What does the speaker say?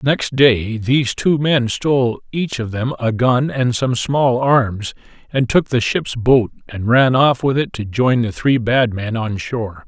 Next day these 2 men stole each of them a gun and some small arms, and took the ship's boat and ran off with it to join the 3 bad men on shore.